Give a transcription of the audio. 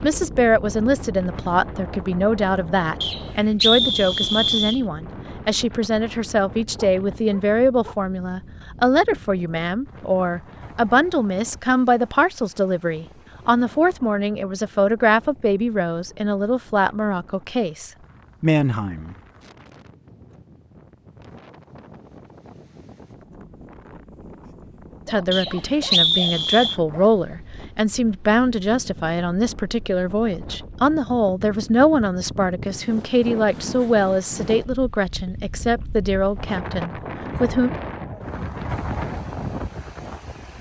Mrs. Barrett was enlisted in the plot, there could be no doubt of that, and enjoyed the joke as much as anyone, as she presented herself each day with the invariable formula, "A letter for you, ma'am," or "A bundle, miss, come by the parcels delivery." On the fourth morning it was a photograph of baby Rose in a little flat morocco case. Mannheim. Had the reputation of being a dreadful roller, and seemed bound to justify it on this particular voyage. On the whole, there was no one on the Spartacus whom Katy liked so well as sedate little Gretchen, except the dear old captain, with whom